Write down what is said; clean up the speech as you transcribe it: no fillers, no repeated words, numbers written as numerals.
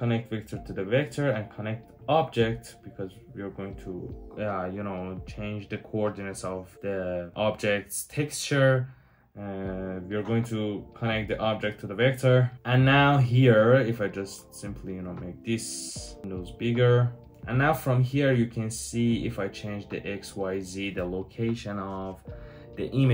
connect vector to the vector and connect object, because we are going to change the coordinates of the object's texture. We are going to connect the object to the vector. And now here, if I just simply make this windows bigger, and now from here you can see if I change the XYZ, the location of the image